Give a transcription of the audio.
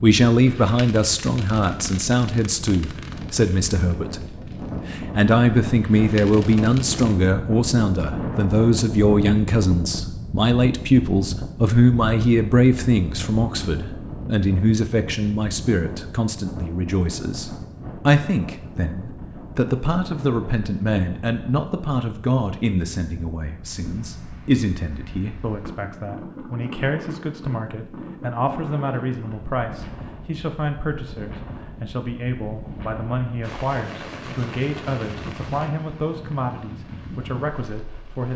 "We shall leave behind us strong hearts and sound heads too," said Mr. Herbert. "And I bethink me there will be none stronger or sounder than those of your young cousins, my late pupils, of whom I hear brave things from Oxford, and in whose affection my spirit constantly rejoices." I think, then, that the part of the repentant man, and not the part of God in the sending away of sins, is intended here. Who expects that, when he carries his goods to market, and offers them at a reasonable price, he shall find purchasers, and shall be able, by the money he acquires, to engage others to supply him with those commodities which are requisite for his